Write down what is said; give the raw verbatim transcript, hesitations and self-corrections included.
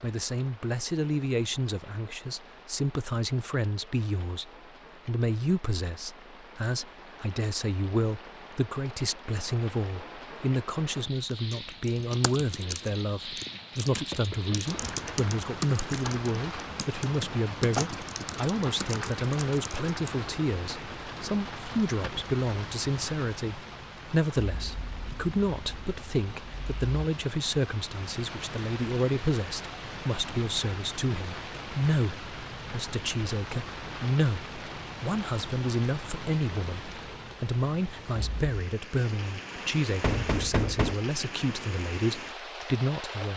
may the same blessed alleviations of anxious, sympathizing friends be yours, and may you possess, as I dare say you will, the greatest blessing of all, in the consciousness of not being unworthy of their love. Does not it stand to reason, when he has got nothing in the world, that he must be a beggar? I almost think that among those plentiful tears, some few drops belong to sincerity. Nevertheless, he could not but think that the knowledge of his circumstances which the lady already possessed must be of service to him. No, Mister Cheesacre, no. One husband is enough for any woman, and mine lies buried at Birmingham. Cheesacre, whose senses were less acute than the lady's, did not, however,